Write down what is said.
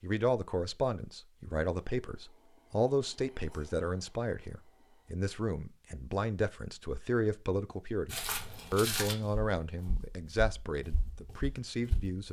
You read all the correspondence. You write all the papers. All those state papers that are inspired here, in this room, in blind deference to a theory of political purity. Bird going on around him exasperated the preconceived views